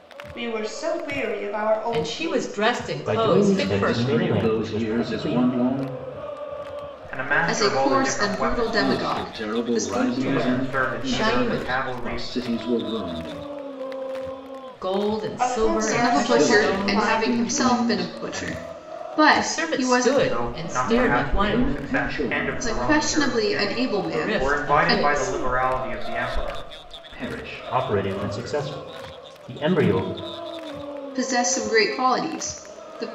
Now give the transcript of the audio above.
We were so weary of our old... And she was dressed in clothes fit for a queen. As a coarse and brutal demagogue, the spook shiny with cities were ruined. Gold and silver and a butcher, and having himself been a butcher. But he was stood and stared like one was unquestionably an able man. Were invited by the liberality of the emperor. Perish, operating unsuccessful. The embryo possessed some great qualities.